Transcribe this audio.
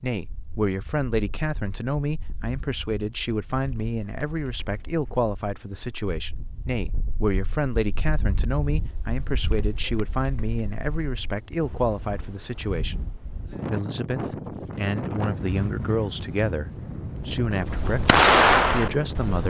Nay, were your friend Lady Catherine to know me, I am persuaded she would find me in every respect ill qualified for the situation. Nay, were your friend Lady Catherine to know me, I am persuaded she would find me in every respect ill qualified for the situation." Elizabeth and one of the younger girls together, soon after breakfast, he addressed the mother